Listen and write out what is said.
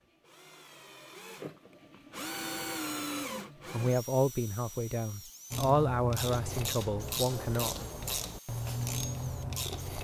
And we have all been halfway down. All our harassing trouble, one cannot.